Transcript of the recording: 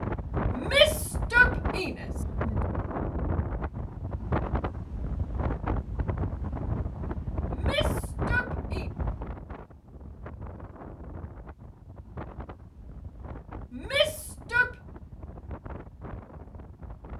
Mr. Penis! Mr. Penis! Mr.